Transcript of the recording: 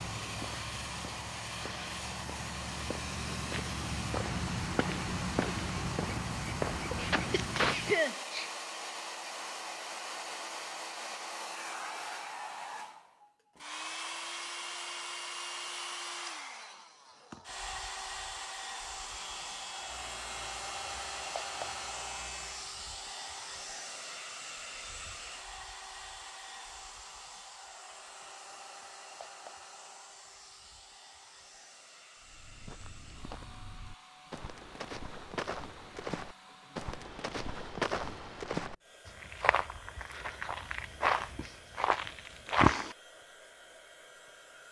(no speech)